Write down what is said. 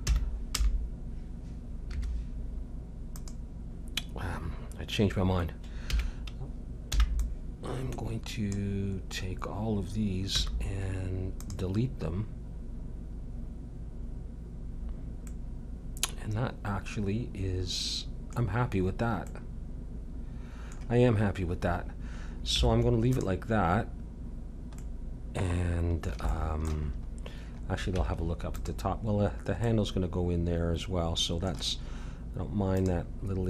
I changed my mind. I'm going to take all of these and delete them. And that actually is, I'm happy with that. I am happy with that. So I'm going to leave it like that. And actually they'll have a look up at the top. Well, the handle's going to go in there as well. So that's, I don't mind that little